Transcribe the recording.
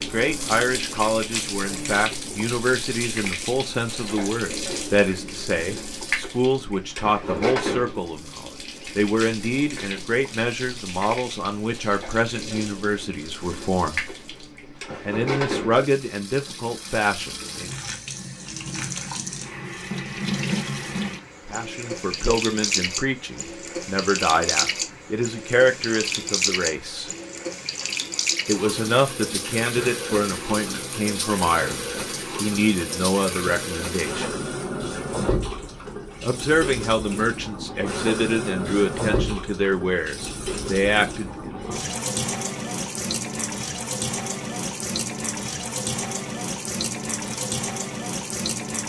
Great Irish colleges were in fact universities in the full sense of the word, that is to say, schools which taught the whole circle of knowledge. They were indeed, in a great measure, the models on which our present universities were formed. And in this rugged and difficult fashion, passion for pilgrimage and preaching never died out. It is a characteristic of the race. It was enough that the candidate for an appointment came from Ireland. He needed no other recommendation. Observing how the merchants exhibited and drew attention to their wares, they acted